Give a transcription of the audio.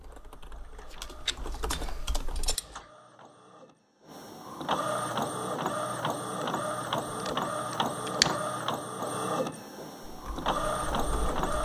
(no speech)